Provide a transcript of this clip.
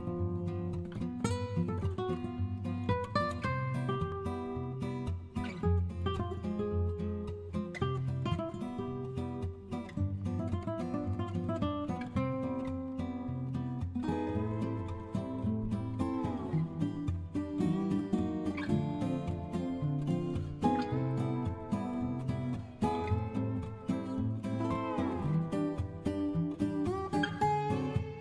(no speech)